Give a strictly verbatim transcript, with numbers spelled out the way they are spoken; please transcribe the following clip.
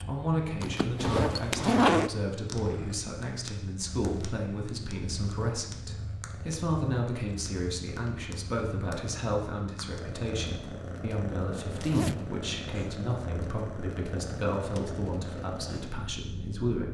On one occasion, the child accidentally observed a boy who sat next to him in school playing with his penis and caressing it. His father now became seriously anxious both about his health and his reputation. A young girl of fifteen, which came to nothing, probably because the girl felt the want of absolute passion in his wooing.